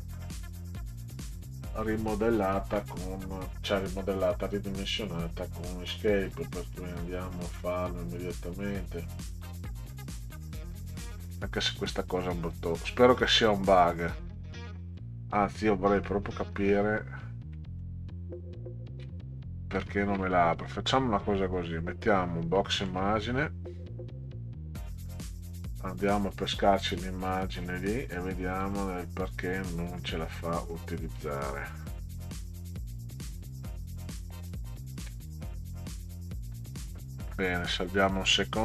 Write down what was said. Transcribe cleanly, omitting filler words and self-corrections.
rimodellata, ridimensionata con Escape, per cui andiamo a farlo immediatamente, anche se questa cosa è un brutto, spero che sia un bug, anzi io vorrei proprio capire perché non me la apre. Facciamo una cosa così, mettiamo un box immagine, andiamo a pescarci l'immagine lì e vediamo il perché non ce la fa utilizzare. Bene, salviamo un secondo.